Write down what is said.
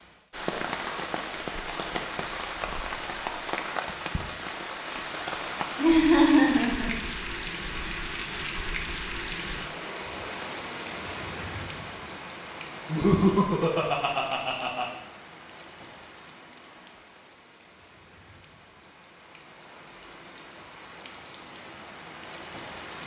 (no speech)